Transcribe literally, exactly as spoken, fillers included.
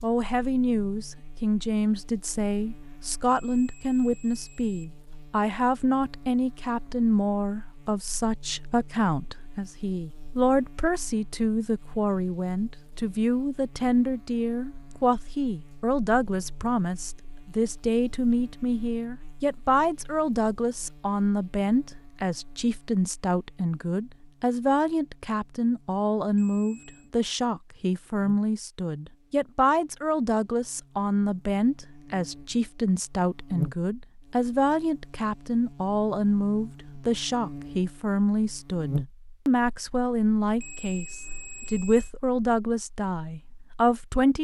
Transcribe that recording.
"O heavy news," King James did say, "Scotland can witness be. I have not any captain more of such account as he." Lord Percy to the quarry went, to view the tender deer. Quoth he, "Earl Douglas promised this day to meet me here. Yet bides Earl Douglas on the bent, as chieftain stout and good, as valiant captain all unmoved, the shock he firmly stood. Yet bides Earl Douglas on the bent, as chieftain stout and good, as valiant captain all unmoved, the shock he firmly stood. Maxwell in like case did with Earl Douglas die. Of twenty